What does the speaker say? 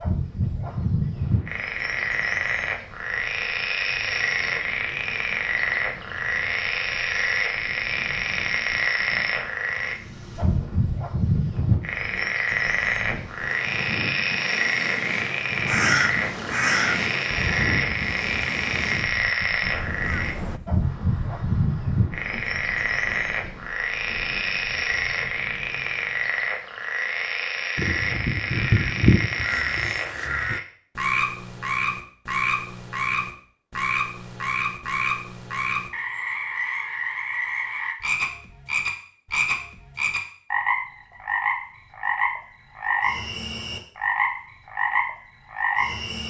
(no speech)